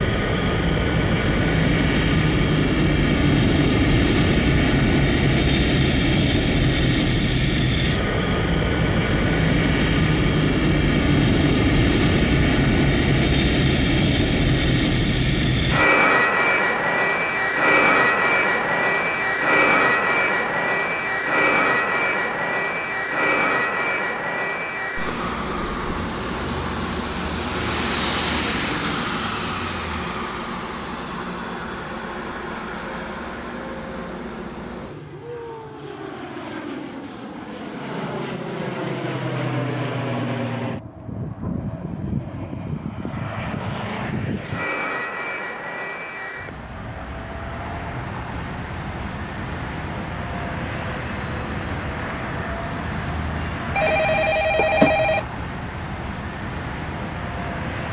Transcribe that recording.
(no speech)